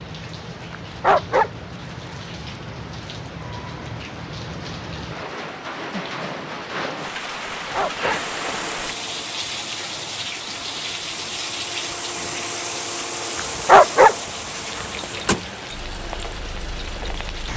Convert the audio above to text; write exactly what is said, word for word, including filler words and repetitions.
(no speech)